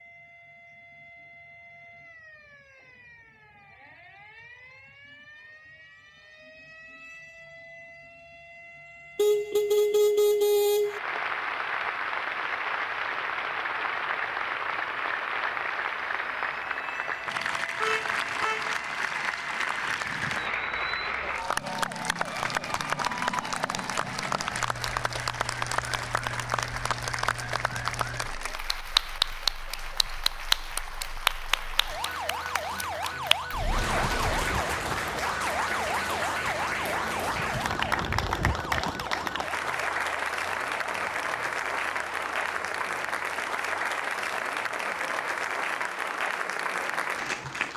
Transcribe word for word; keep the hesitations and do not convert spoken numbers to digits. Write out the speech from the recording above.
(no speech)